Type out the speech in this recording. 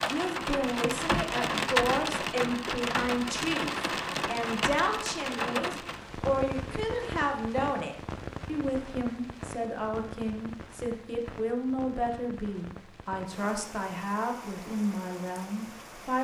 You've been listening at doors and behind trees and down chimneys, or you couldn't have known it. Be with him, said our king, since it will no better be. I trust I have within my realm